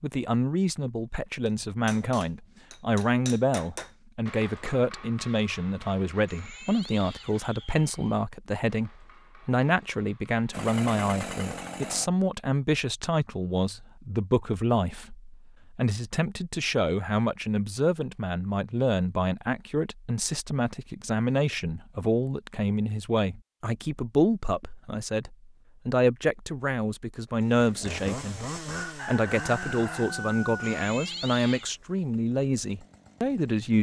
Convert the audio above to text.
With the unreasonable petulance of mankind, I rang the bell and gave a curt intimation that I was ready. One of the articles had a pencil mark at the heading, and I naturally began to run my eye through it. Its somewhat ambitious title was The Book of Life, and it attempted to show how much an observant man might learn by an accurate and systematic examination of all that came in his way. "I keep a bull pup," I said, "and I object to rows because my nerves are shaken, and I get up at all sorts of ungodly hours, and I am extremely lazy. Say that as you